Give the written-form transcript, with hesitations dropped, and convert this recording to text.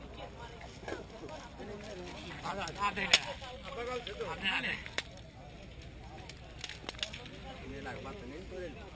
(no speech)